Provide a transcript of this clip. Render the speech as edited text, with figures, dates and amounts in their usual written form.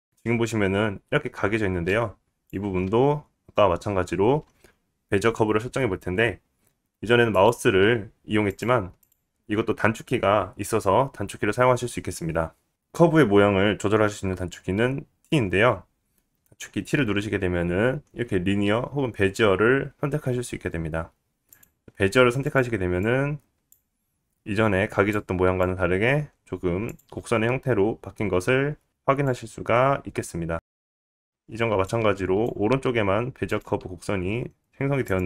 지금 보시면은 이렇게 각해져 있는데요. 이 부분도 아까와 마찬가지로 베저 커브를 설정해 볼 텐데, 이전에는 마우스를 이용했지만 이것도 단축키가 있어서 단축키를 사용하실 수 있겠습니다. 커브의 모양을 조절하실 수 있는 단축키는 T인데요. 단축키 T를 누르시게 되면은 이렇게 리니어 혹은 베지어를 선택하실 수 있게 됩니다. 베지어를 선택하시게 되면은 이전에 각이졌던 모양과는 다르게 조금 곡선의 형태로 바뀐 것을 확인하실 수가 있겠습니다. 이전과 마찬가지로 오른쪽에만 베지어 커브 곡선이 생성이 되었는데